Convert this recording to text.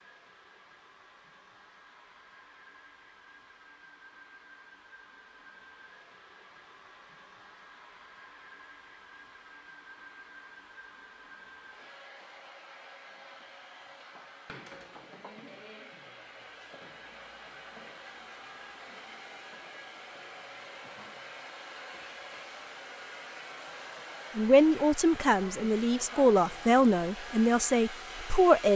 When autumn comes and the leaves fall off, they'll know, and they'll say, "Poor Ed